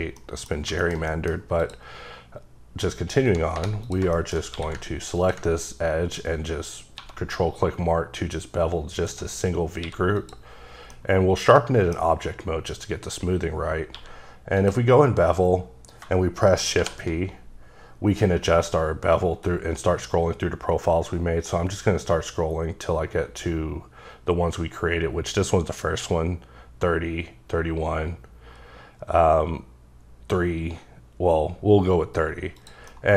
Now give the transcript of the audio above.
that's been gerrymandered. But just continuing on, we are just going to select this edge and just control click mark to just bevel just a single V group. And we'll sharpen it in object mode just to get the smoothing right. And if we go in bevel and we press Shift P, we can adjust our bevel through and start scrolling through the profiles we made. So I'm just going to start scrolling till I get to the ones we created, which this one's the first one, 30, 31, 3, well, we'll go with 30.